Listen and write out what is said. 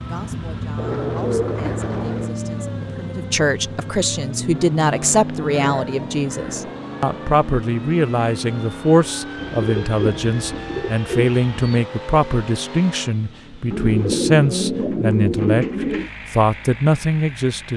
The Gospel of John also hints at the existence of a primitive church of Christians who did not accept the reality of Jesus. Not properly realizing the force of intelligence and failing to make a proper distinction between sense and intellect, thought that nothing existed